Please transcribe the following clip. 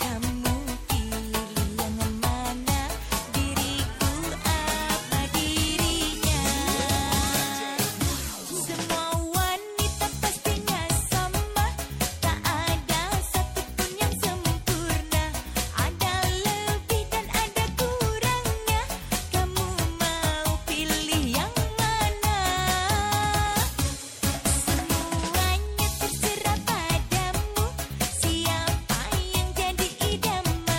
(no speech)